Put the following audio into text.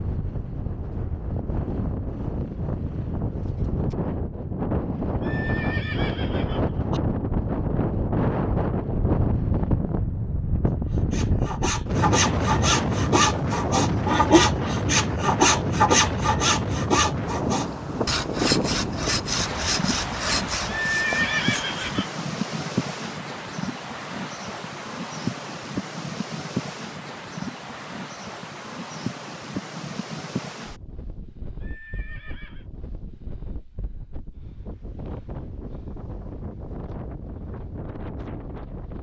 (no speech)